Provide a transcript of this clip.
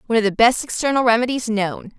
one of the best external remedies known.